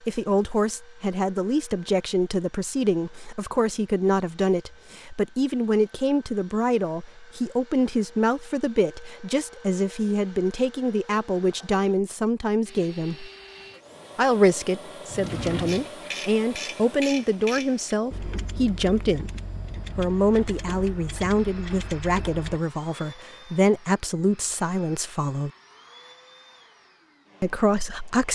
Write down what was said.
If the old horse had had the least objection to the proceeding, of course he could not have done it. But even when it came to the bridle, he opened his mouth for the bit, just as if he had been taking the apple which Diamond sometimes gave him. "I'll risk it," said the gentleman, and, opening the door himself, he jumped in. For a moment the alley resounded with the racket of the revolver. Then absolute silence followed. Across